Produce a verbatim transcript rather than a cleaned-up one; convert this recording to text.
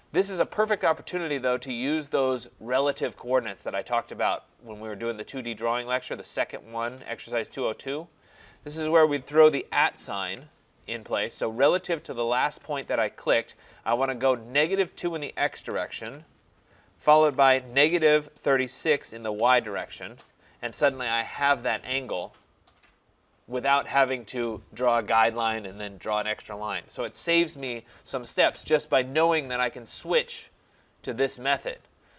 This is a perfect opportunity, though, to use those relative coordinates that I talked about when we were doing the two D drawing lecture, the second one, exercise two oh two. This is where we'd throw the at sign in place. So relative to the last point that I clicked, I want to go negative two in the x direction, followed by negative thirty-six in the y direction, and suddenly I have that angle without having to draw a guideline and then draw an extra line. So it saves me some steps just by knowing that I can switch to this method.